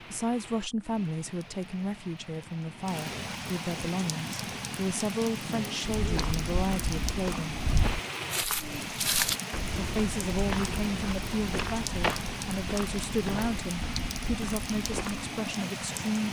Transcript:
Besides Russian families who had taken refuge here from the fire with their belongings, there were several French soldiers in a variety of clothing. The faces of all who came from the field of battle, and of those who stood around him, Kutuzov noticed an expression of extreme